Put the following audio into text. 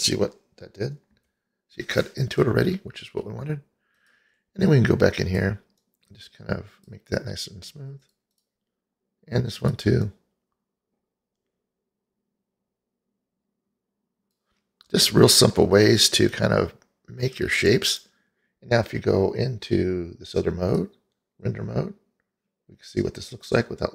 See what that did? See, cut into it already, which is what we wanted. And then we can go back in here and just kind of make that nice and smooth. And this one too. Just real simple ways to kind of make your shapes. And now if you go into this other mode, render mode, we can see what this looks like without